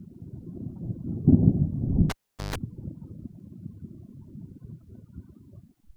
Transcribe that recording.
(no speech)